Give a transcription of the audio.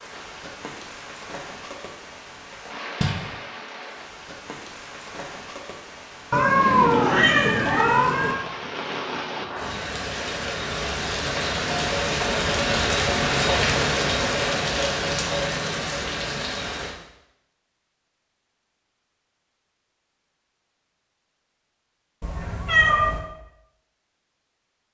(no speech)